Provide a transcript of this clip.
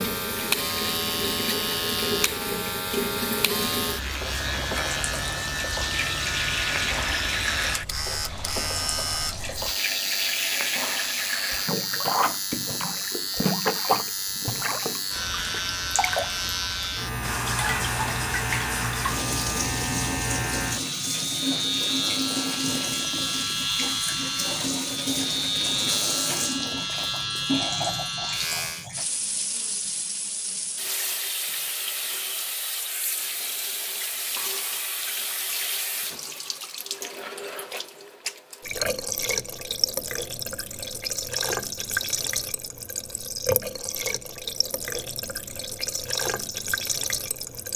(no speech)